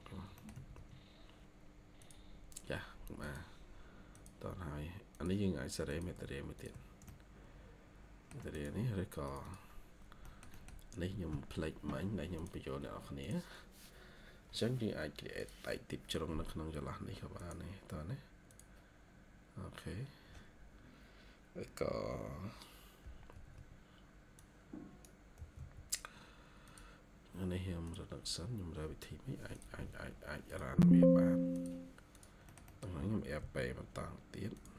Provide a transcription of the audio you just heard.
จ้ะมาตอนหายอันนี้ยังไงสเรไม่เตียนนี่เรียกนี่ยังเพลย์มันในยังประโยชน์เอาคนนี้ฉันจึงอาจจะไต่ติดจงนักน้องจะหลับนี่ครับอันนี้ตอนนี้โอเคก็อันนี้ยังระดับสั้นยังระดับวิธีไม่อาจรันเวียบบ้างตรงนั้นยังแอบไปมาต่างเตี้ย